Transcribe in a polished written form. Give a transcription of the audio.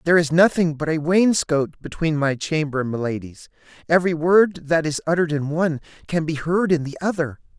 There is nothing but a wainscot between my chamber and milady's. Every word that is uttered in one can be heard in the other.